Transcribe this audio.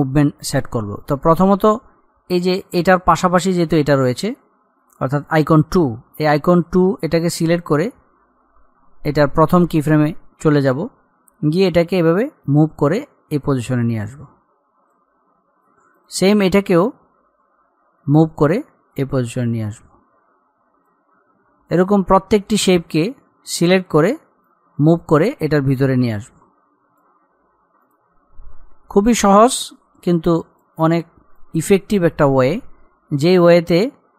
Movement set করব। তো প্রথমত এই যে এটার পাশাপাশি যেহেতু এটা রয়েছে অর্থাৎ আইকন 2, এই আইকন 2 এটাকে সিলেক্ট করে এটার প্রথম কি ফ্রেমে চলে যাব, গিয়ে এটাকে এভাবে মুভ করে এই পজিশনে নিয়ে আসব। সেম এটাকেও মুভ করে এই পজিশনে নিয়ে আসব। এরকম প্রত্যেকটি শেপকে সিলেক্ট করে মুভ করে এটার ভিতরে নিয়ে আসব। খুবই সহজ কিন্তু অনেক ইফেক্টিভ একটা ওয়ে, যেই ওয়েতে